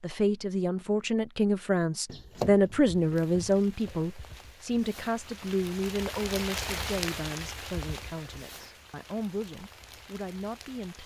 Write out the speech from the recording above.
the fate of the unfortunate King of France, then a prisoner of his own people, seemed to cast a gloom even over Mr. Jellyband's pleasant countenance. My own bosom, would I not be